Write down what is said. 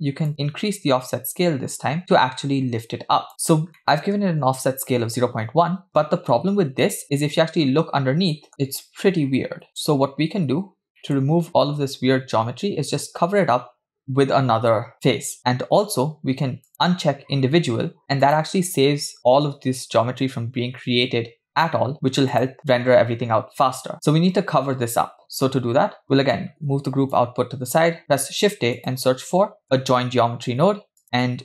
you can increase the offset scale this time to actually lift it up. So I've given it an offset scale of 0.1, but the problem with this is if you actually look underneath, it's pretty weird. So what we can do to remove all of this weird geometry is just cover it up with another face. And also we can uncheck individual, and that actually saves all of this geometry from being created at all, which will help render everything out faster. So we need to cover this up. So to do that, we'll again move the group output to the side, press Shift A and search for a join geometry node. And